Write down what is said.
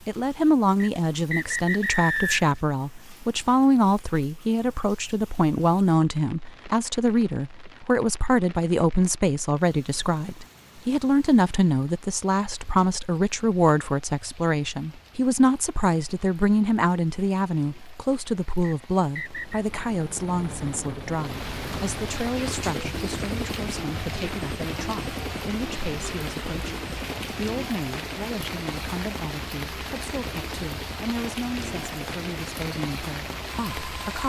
It led him along the edge of an extended tract of chaparral, which, following all three, he had approached at a point well known to him, as to the reader, where it was parted by the open space already described. He had learnt enough to know that this last promised a rich reward for its exploration. He was not surprised at their bringing him out into the avenue, close to the pool of blood, by the coyotes long since let dry. As the trail was fresh, the strange horseman could take it up at a trot, in which pace he was approaching. The old mare, relishing the recumbent attitude, had still kept to it, and there was no necessity for redisposing of her. Ah, a